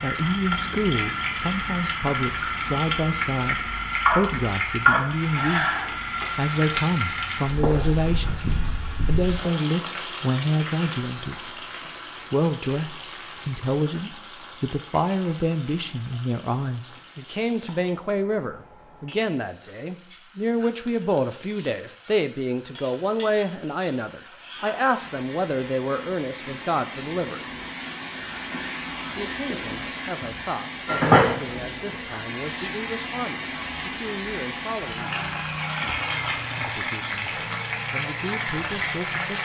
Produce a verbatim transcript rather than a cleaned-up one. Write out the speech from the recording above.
At Indian schools sometimes publish side-by-side photographs of the Indian youth as they come from the reservation and as they look when they are graduated, well-dressed, intelligent, with the fire of ambition in their eyes. We came to Banquet River again that day, near which we abode a few days, they being to go one way and I another. I asked them whether they were earnest with God for deliverance. The occasion, as I thought, that we were living at this time was the English army, keeping near and following them. The petition. When the dear people wrote the book